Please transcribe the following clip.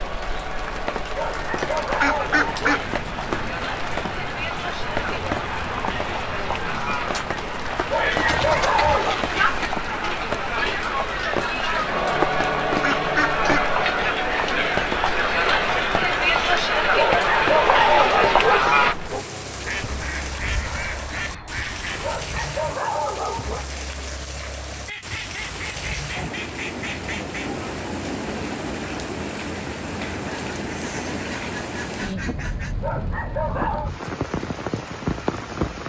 (no speech)